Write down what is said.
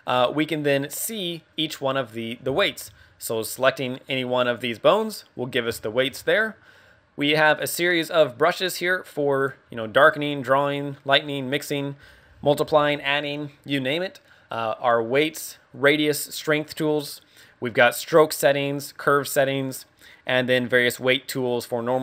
we can then see each one of the weights. So selecting any one of these bones will give us the weights there. We have a series of brushes here for, darkening, drawing, lightening, mixing, multiplying, adding, you name it. Our weights, radius, strength tools. We've got stroke settings, curve settings, and then various weight tools for normal